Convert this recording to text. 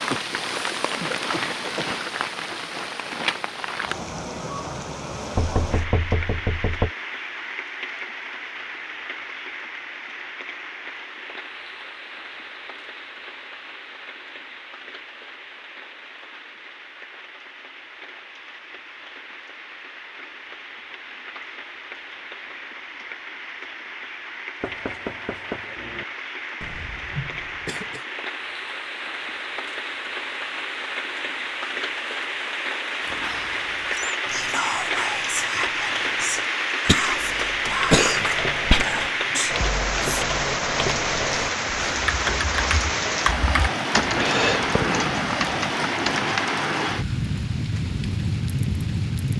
(no speech)